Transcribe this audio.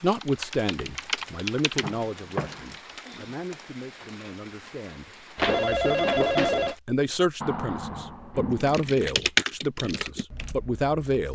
Notwithstanding my limited knowledge of Russian, I managed to make the men understand that my servants were peaceful, and they searched the premises, but without avail.